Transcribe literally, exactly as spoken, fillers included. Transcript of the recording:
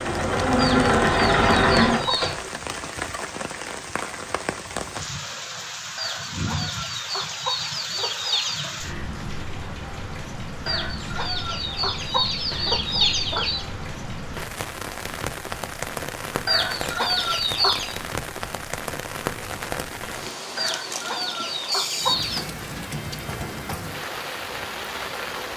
(no speech)